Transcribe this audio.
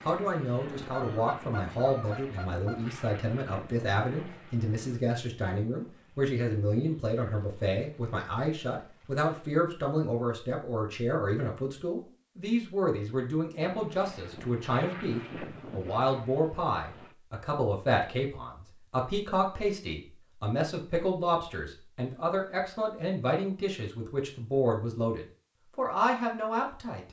How do I know just how to walk from my hall bedroom in my little east side tenement out Fifth Avenue into Mrs. Gaster's dining room, where she has a million plate on her buffet, with my eyes shut, without fear of stumbling over a step or a chair or even a footstool? These worthies were doing ample justice to a chine of beef, a wild boar pie, a couple of fat capons, a peacock pasty, a mess of pickled lobsters, and other excellent and inviting dishes with which the board was loaded. "For I have no appetite!"